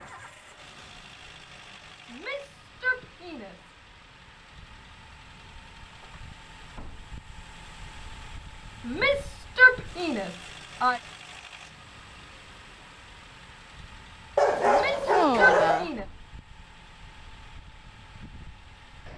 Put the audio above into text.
Mr. Penis. Mr. Penis. Mr. Penis.